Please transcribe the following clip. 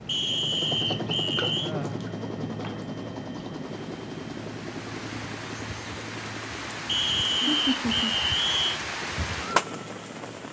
(no speech)